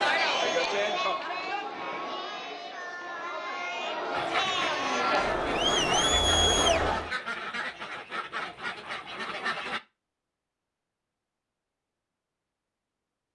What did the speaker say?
(no speech)